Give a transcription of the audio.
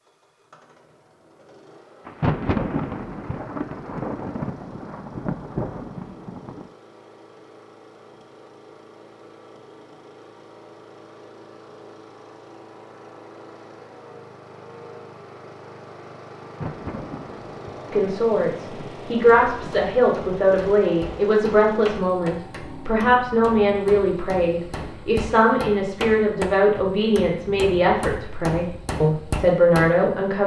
Swords. He grasps a hilt without a blade. It was a breathless moment. Perhaps no man really prayed. If some, in a spirit of devout obedience, made the effort to pray, said Bernardo, uncovering